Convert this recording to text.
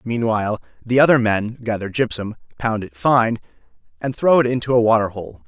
Meanwhile, the other men gather gypsum, pound it fine, and throw it into a water hole.